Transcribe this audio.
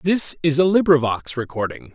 This is a LibriVox recording.